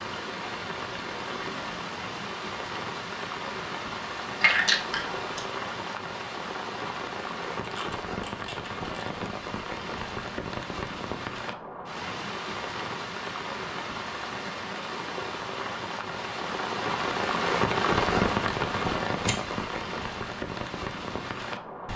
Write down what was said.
(no speech)